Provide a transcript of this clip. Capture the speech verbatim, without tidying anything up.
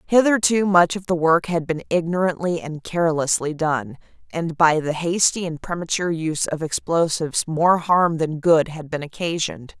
Hitherto much of the work had been ignorantly and carelessly done, and by the hasty and premature use of explosives more harm than good had been occasioned.